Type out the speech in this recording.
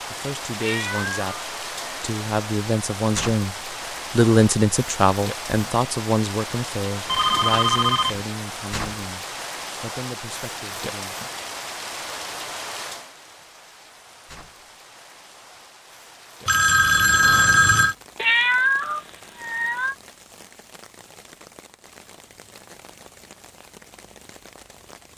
The first 2 days one's apt to have the events of one's journey, little incidents of travel, and thoughts of one's work and affairs, rising and fading and coming again. But then the perspective begins.